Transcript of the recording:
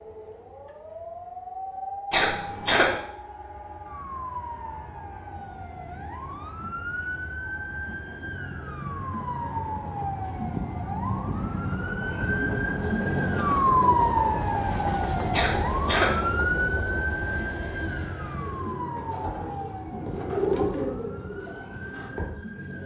(no speech)